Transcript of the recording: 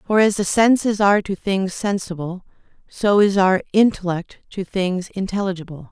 For as the senses are to things sensible, so is our intellect to things intelligible.